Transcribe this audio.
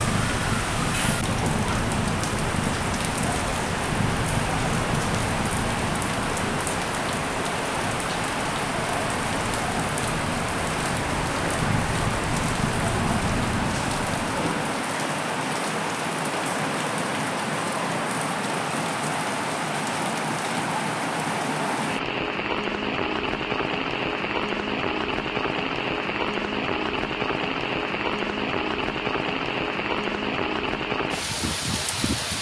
(no speech)